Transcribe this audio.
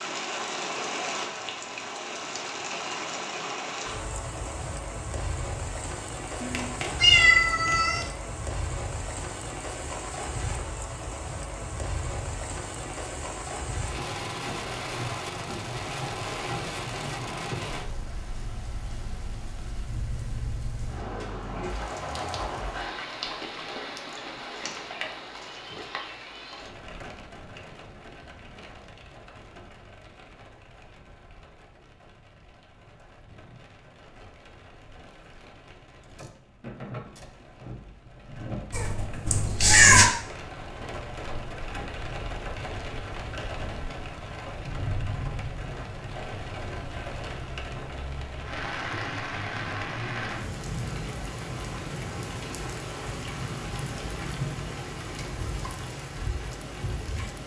(no speech)